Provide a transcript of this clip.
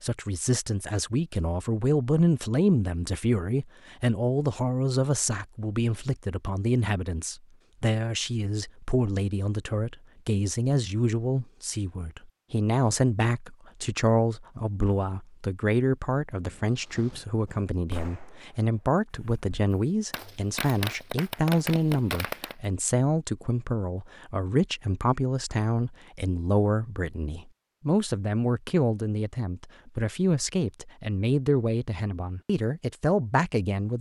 Such resistance as we can offer will but inflame them to fury, and all the horrors of a sack will be inflicted upon the inhabitants. There she is, poor lady on the turret, gazing as usual seaward." He now sent back to Charles of Blois the greater part of the French troops who accompanied him, and embarked with the Genoese and Spanish, 8,000 in number, and sailed to Quimperle, a rich and populous town in Lower Brittany. Most of them were killed in the attempt, but a few escaped and made their way to Hennebon. Later, it fell back again with